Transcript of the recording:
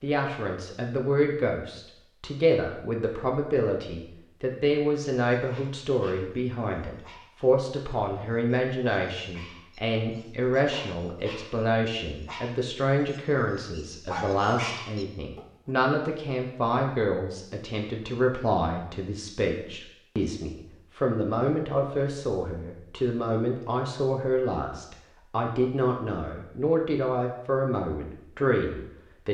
the utterance of the word ghost, together with the probability that there was a neighbourhood story behind it, forced upon her imagination an irrational explanation of the strange occurrences of the last evening. None of the Camp Fire girls attempted to reply to this speech. From the moment I first saw her to the moment I saw her last, I did not know, nor did I for a moment dream,